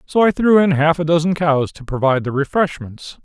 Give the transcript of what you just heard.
so I threw in 6 cows to provide the refreshments.